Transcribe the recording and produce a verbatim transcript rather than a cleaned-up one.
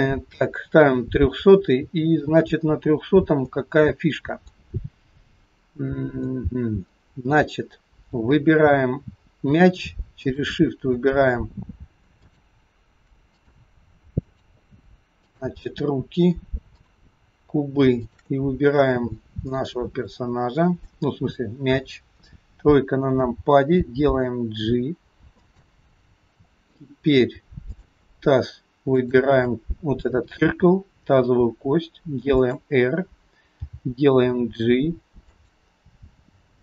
Так, ставим трехсотый, и значит на трехсотом какая фишка? Значит, выбираем мяч, через Shift выбираем, значит, руки, кубы, и выбираем нашего персонажа, ну в смысле мяч. Тройка на нампаде, делаем G. Теперь таз выбираем вот этот циркл, тазовую кость, делаем R, делаем G.